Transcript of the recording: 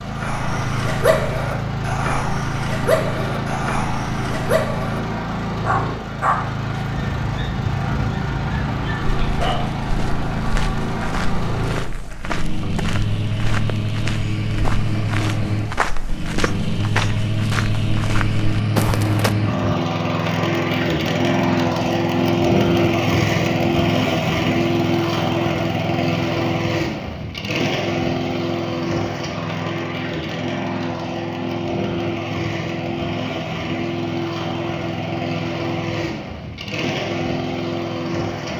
(no speech)